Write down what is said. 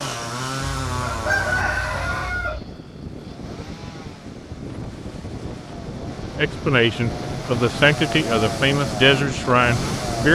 Explanation of the sanctity of the famous desert shrine